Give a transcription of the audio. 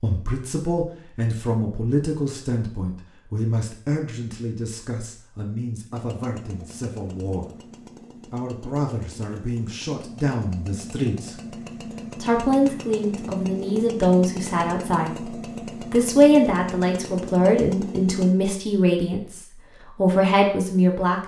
On principle and from a political standpoint, we must urgently discuss a means of averting civil war. Our brothers are being shot down in the streets. Tarpaulins gleamed over the knees of those who sat outside. This way and that the lights were blurred into a misty radiance. Overhead was mere black